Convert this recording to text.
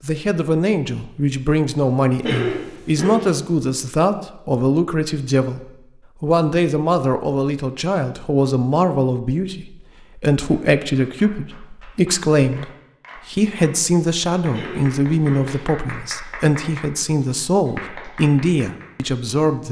The head of an angel, which brings no money in, is not as good as that of a lucrative devil. One day the mother of a little child, who was a marvel of beauty, and who acted a Cupid, exclaimed, "He had seen the shadow in the women of the populace, and he had seen the soul in Dia, which absorbed